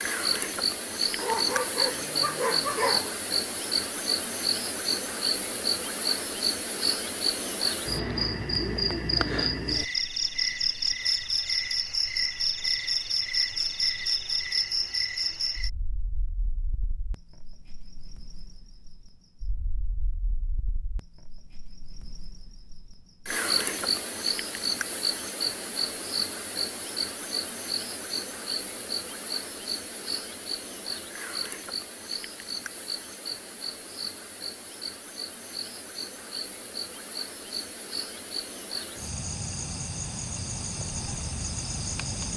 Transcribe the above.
(no speech)